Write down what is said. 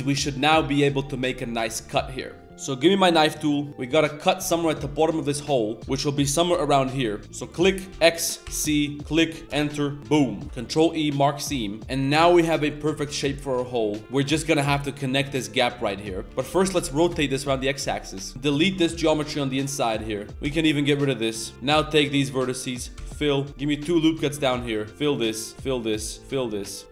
We should now be able to make a nice cut here. So give me my knife tool. We gotta cut somewhere at the bottom of this hole, which will be somewhere around here. So click X, C, click, enter, boom. Control E, mark seam. And now we have a perfect shape for our hole. We're just gonna have to connect this gap right here. But first, let's rotate this around the X-axis. Delete this geometry on the inside here. We can even get rid of this. Now take these vertices, fill. Give me 2 loop cuts down here. Fill this, fill this, fill this.